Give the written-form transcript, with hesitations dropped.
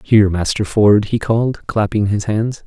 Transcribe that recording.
"Here, Master Ford," he called, clapping his hands.